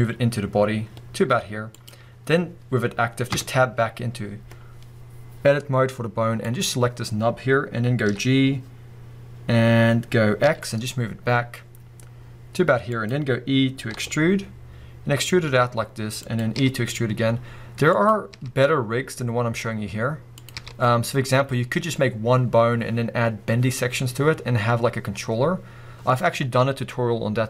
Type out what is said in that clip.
move it into the body to about here. Then with it active, just tab back into edit mode for the bone and just select this nub here and then go G and go X and just move it back to about here and then go E to extrude and extrude it out like this and then E to extrude again. There are better rigs than the one I'm showing you here. So for example, you could just make one bone and then add bendy sections to it and have like a controller. I've actually done a tutorial on that